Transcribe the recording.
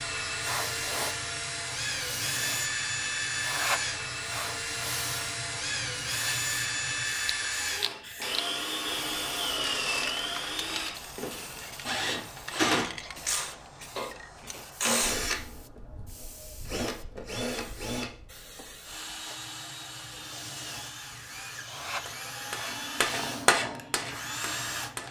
(no speech)